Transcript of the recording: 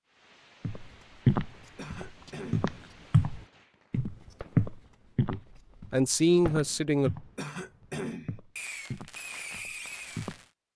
And seeing her sitting